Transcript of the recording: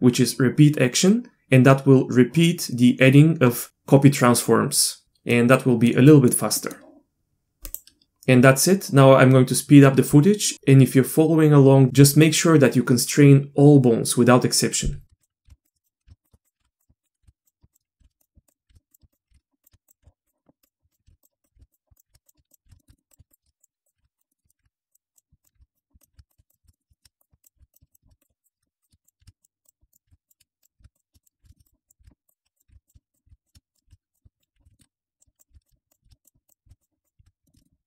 which is repeat action, and that will repeat the adding of copy transforms, and that will be a little bit faster. And that's it. Now I'm going to speed up the footage, and if you're following along, just make sure that you constrain all bones without exception.